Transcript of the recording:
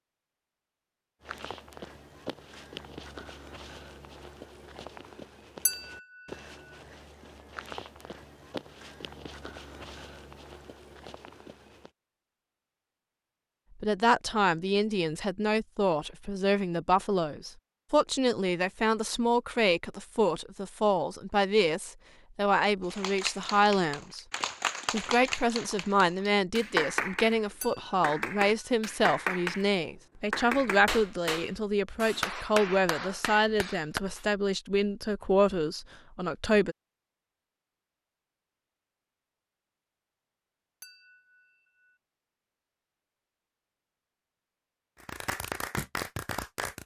But at that time the Indians had no thought of preserving the buffaloes. Fortunately, they found a small creek at the foot of the falls, and by this they were able to reach the highlands. With great presence of mind, the man did this, and getting a foothold, raised himself on his knees. They travelled rapidly until the approach of cold weather decided them to establish winter quarters on October.